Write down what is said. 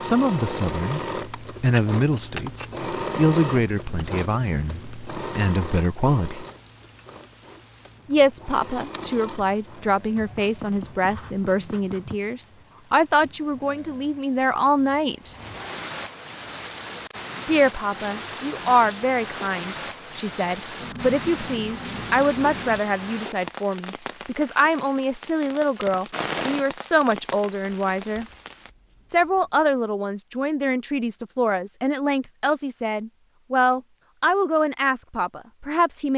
Some of the southern and of the middle states yield a greater plenty of iron, and of better quality. Yes, Papa, she replied, dropping her face on his breast and bursting into tears. I thought you were going to leave me there all night. Dear Papa, you are very kind, she said, but if you please, I would much rather have you decide for me, because I am only a silly little girl, and you are so much older and wiser. Several other little ones joined their entreaties to Flora's, and at length Elsie said, Well, I will go and ask Papa. Perhaps he may